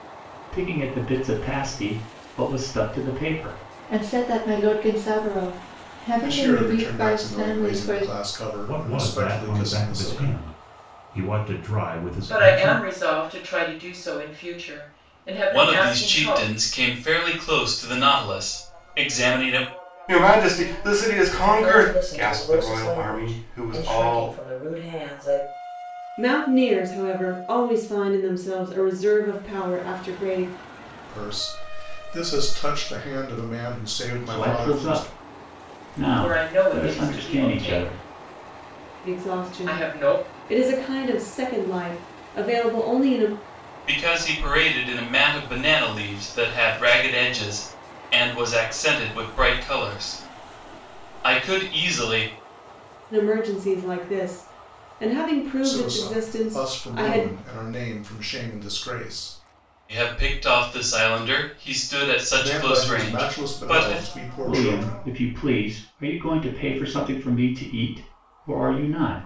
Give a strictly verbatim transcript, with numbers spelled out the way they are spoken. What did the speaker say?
picking at the bits of pasty what was stuck to the paper. And said that my Lord Gensaburo, having been rebuked by his families for his glass cover, what was that on the back of his hand? He wiped it dry with his But I am resolved to try to do so in future. And have One of these chieftains came fairly close to the Nautilus, examining it. Your Majesty, the city is conquered! Gasped the royal army, who was all... From the rude hands I... Mountaineers, however, always find in themselves a reserve of power after great... Purse. This has touched the hand of the man who saved my life. Up. Now, let us understand each other. Exhaustion. I have no... It is a kind of second life, available only in a... Because he paraded in a mat of banana leaves that had ragged edges and was accented with bright colors. I could easily... In emergencies like this, and having proved so its existence, us from I had... and our name from shame and disgrace. We have picked off this islander. He stood at such then close range. But, William, if you please, are you going to pay for something for me to eat, or are you not?